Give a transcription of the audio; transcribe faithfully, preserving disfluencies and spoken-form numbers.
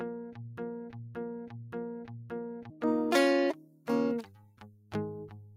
(no speech)